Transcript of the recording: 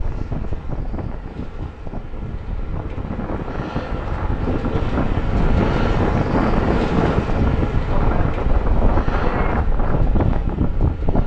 (no speech)